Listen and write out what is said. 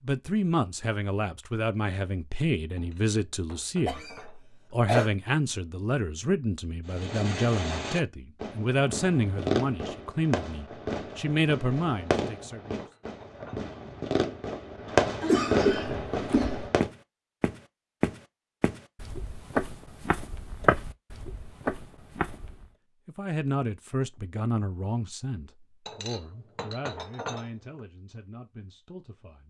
But 3 months having elapsed without my having paid any visit to Lucia, or having answered the letters written to me by the Damigella Marchetti, and without sending her the money she claimed of me, she made up her mind to take certain steps. If I had not at first begun on a wrong scent, or rather, if my intelligence had not been stultified